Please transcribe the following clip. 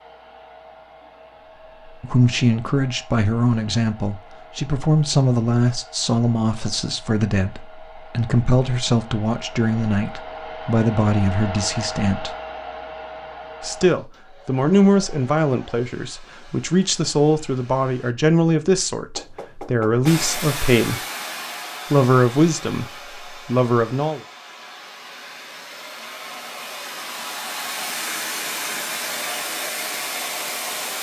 whom she encouraged by her own example, she performed some of the last solemn offices for the dead, and compelled herself to watch during the night by the body of her deceased aunt. Still, the more numerous and violent pleasures which reach the soul through the body are generally of this sort. They are reliefs of pain. Lover of wisdom, lover of knowledge.